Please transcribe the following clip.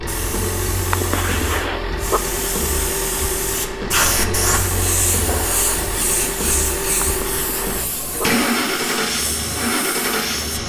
(no speech)